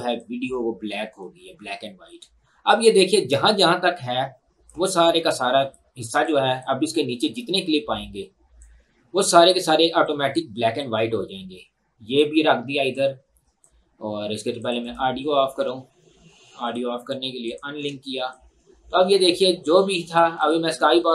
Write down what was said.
है वीडियो वो ब्लैक हो गई है, ब्लैक एंड वाइट। अब ये देखिए जहाँ जहाँ तक है वो सारे का सारा हिस्सा जो है, अब इसके नीचे जितने क्लिप आएंगे वो सारे के सारे ऑटोमेटिक ब्लैक एंड वाइट हो जाएंगे। ये भी रख दिया इधर। और इसके पहले मैं ऑडियो ऑफ करूँ, ऑडियो ऑफ करने के लिए अनलिंक किया। तो अब ये देखिए जो भी था, अभी मैं स्काई